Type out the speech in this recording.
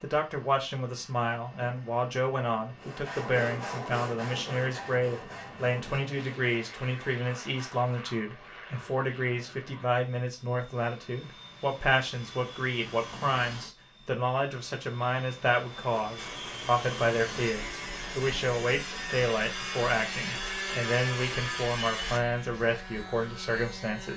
The doctor watched him with a smile, and, while Joe went on, he took the bearings and found that the missionary's grave lay in 22 degrees 23 minutes east longitude and 4 degrees 55 minutes north latitude. What passions, what greed, what crimes, the knowledge of such a mine as that would cause, profit by their fears. But we shall await daylight before acting, and then we can form our plans of rescue according to circumstances.